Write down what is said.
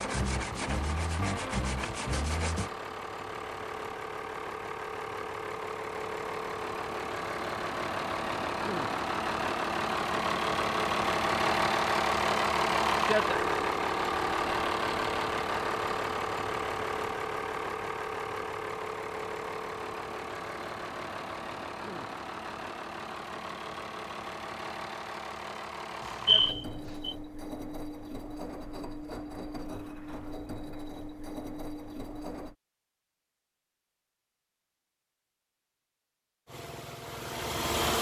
(no speech)